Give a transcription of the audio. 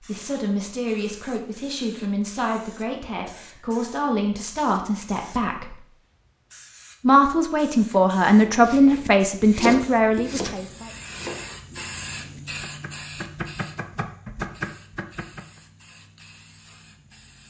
This sudden mysterious croak that issued from inside the great head caused Arlene to start and step back. Martha was waiting for her, and the trouble in her face had been temporarily replaced by...